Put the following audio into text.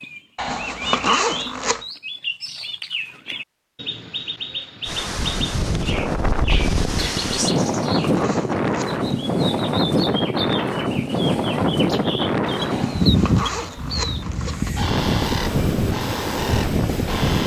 (no speech)